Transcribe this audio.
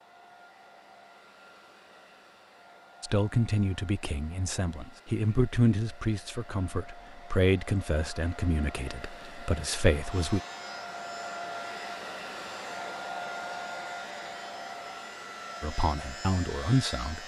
still continued to be king in semblance. He importuned his priests for comfort, prayed, confessed, and communicated, but his faith was weak. Upon him, sound or unsound,